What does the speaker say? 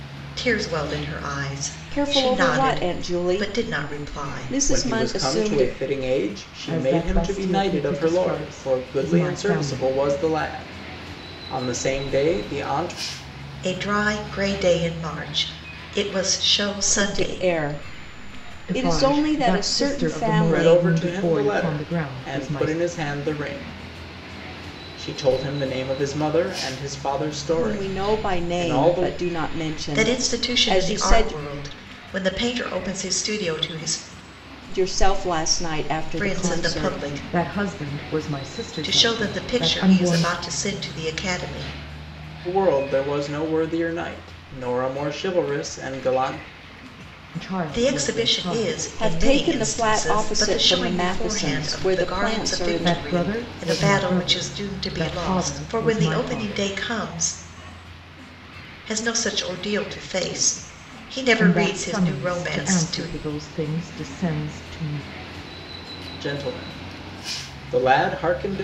Tears welled in her eyes. Careful over what, Aunt Julie? But did not reply. Mrs. Munt assumed when he was come to a fitting age, she made him to be knighted of her lord, for goodly and serviceable was the lad. On the same day, the aunt... A dry, grey day in March. It was Show Sunday. Air. It is only that a certain family... read over to him the letter, and put in his hand the ring. She told him the name of his mother and his father's story. Whom we know by name, but do not mention. That institution in the art world, when the painter opens his studio to his yourself last night after the concert. Friends and the public. That husband was my sister's to show them the picture he is about to send to the academy. In the world there was no worthier knight, nor a more chivalrous and gallant. The exhibition is, have taken the flat opposite from the Mathesons, where the plants are in a battle which is doomed to be lost. For when the opening day comes, has no such ordeal to face. He never reads his new romance to those things descends to me. Gentlemen, the lad hearkened